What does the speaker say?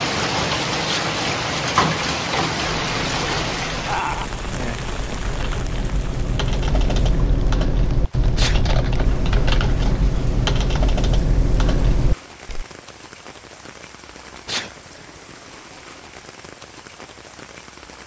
(no speech)